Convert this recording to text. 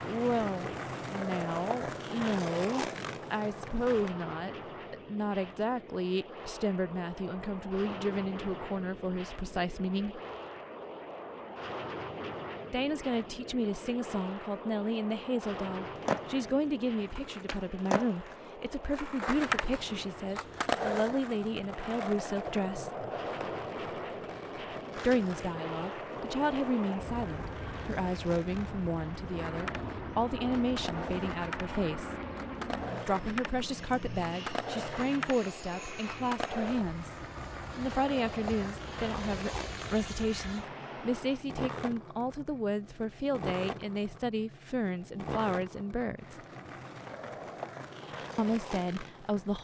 Well, no, I suppose not. Not exactly, stammered Matthew, uncomfortably driven into a corner for his precise meaning. Dana's going to teach me to sing a song called Nellie and the Hazel Doll. She's going to give me a picture to put up in my room. It's a perfectly beautiful picture, she says. A lovely lady in a pale blue silk dress. During this dialogue, the child had remained silent, her eyes roving from one to the other, all the animation fading out of her face. Dropping her precious carpet bag, she sprang forward a step and clasped her hands. In the Friday afternoons, they don't have recitations. Miss Stacy takes them all to the woods for a field day, and they study ferns and flowers and birds. Thomas said I was the